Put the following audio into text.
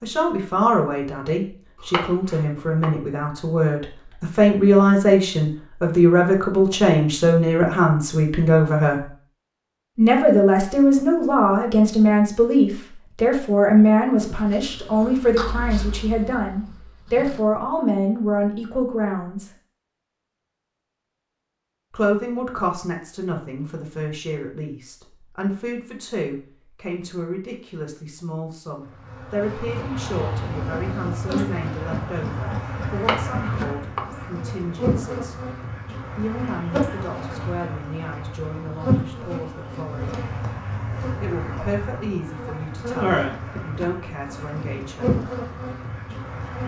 "I shan't be far away, Daddy." She clung to him for a minute without a word, a faint realisation of the irrevocable change so near at hand sweeping over her. Nevertheless, there was no law against a man's belief. Therefore, a man was punished only for the crimes which he had done. Therefore, all men were on equal grounds. Clothing would cost next to nothing for the first year at least, and food for 2 came to a ridiculously small sum. There appeared in short to be a very handsome remainder left over for what Sam called contingencies. The young man looked the doctor squarely in the eyes during the longish pause that followed. "It will be perfectly easy for you to tell her, but you don't care to engage her."